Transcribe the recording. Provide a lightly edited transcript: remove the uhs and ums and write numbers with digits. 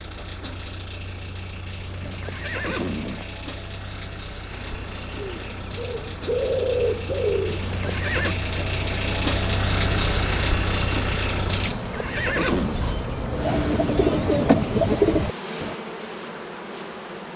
(no speech)